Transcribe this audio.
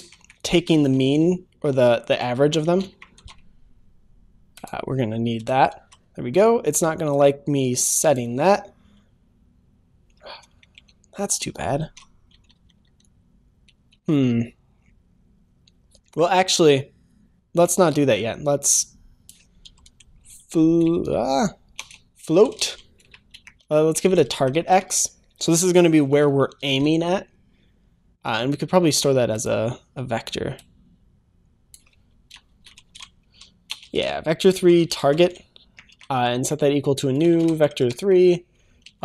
taking the mean or the average of them. We're going to need that. There we go. It's not going to like me setting that. That's too bad. Well, actually, let's not do that yet. Let's float. Let's give it a target X. So this is going to be where we're aiming at. And we could probably store that as a vector. Yeah, vector3 target, and set that equal to a new vector3